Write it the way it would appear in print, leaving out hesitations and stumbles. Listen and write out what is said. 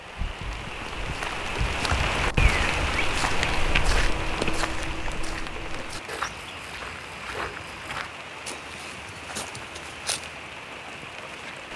(no speech)